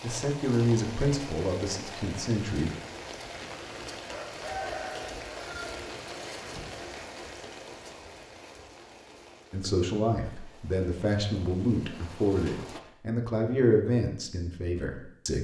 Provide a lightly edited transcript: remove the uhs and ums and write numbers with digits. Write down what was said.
This circularity is a principle of the 16th century. In social life, then the fashionable lute afforded, and the clavier advanced in favor.